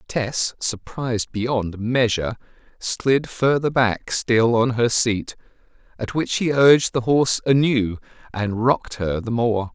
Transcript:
Tess, surprised beyond measure, slid further back still on her seat, at which he urged the horse anew and rocked her the more.